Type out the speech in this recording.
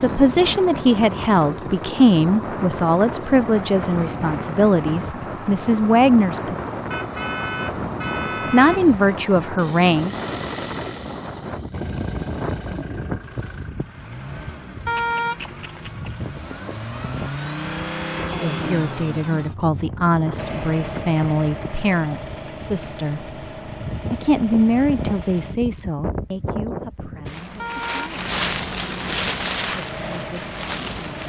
The position that he had held became, with all its privileges and responsibilities, Mrs. Wagner's position. Not in virtue of her rank, it irritated her to call the honest Brace family parents, sister. I can't be married till they say so. Make you a